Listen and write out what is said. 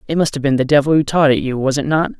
It must have been the devil who taught it you, was it not?